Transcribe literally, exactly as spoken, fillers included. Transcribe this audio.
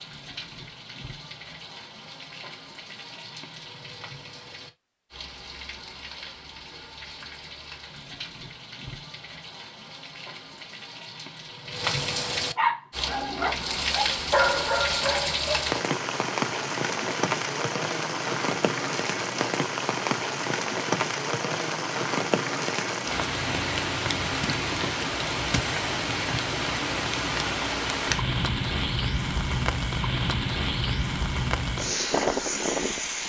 (no speech)